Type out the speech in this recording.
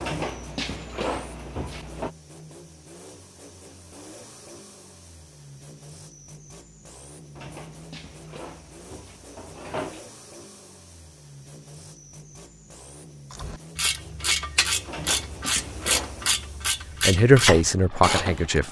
and hid her face in her pocket handkerchief.